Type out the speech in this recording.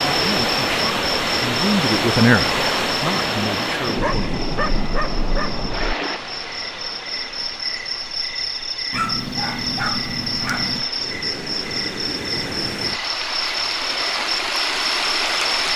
He wounded it with an arrow. Not, he made sure it was